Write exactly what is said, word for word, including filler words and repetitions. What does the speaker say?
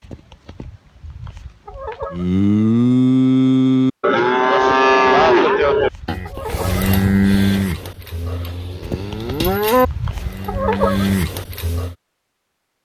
Mm-hmm.